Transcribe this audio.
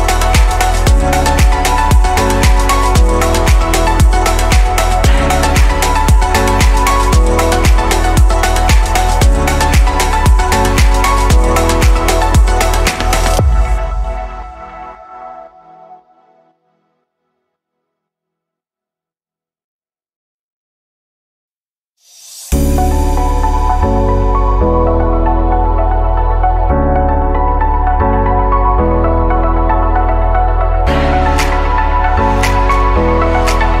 (no speech)